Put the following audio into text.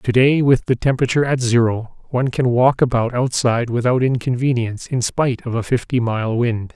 Today, with the temperature at 0, one can walk about outside without inconvenience in spite of a 50-mile wind.